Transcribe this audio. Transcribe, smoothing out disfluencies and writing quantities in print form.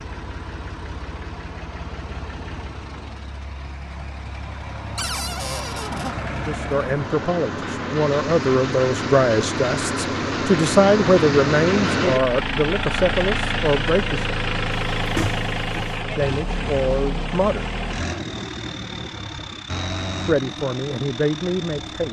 Our anthropologists, one or other of those dryas dusts, to decide whether remains are dolichocephalous or brachycephalous, Danish or modern. Ready for me, and he bade me make haste.